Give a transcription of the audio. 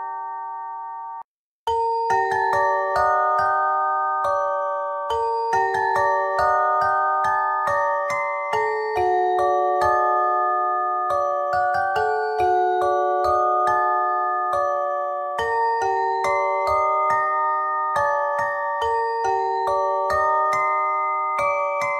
(no speech)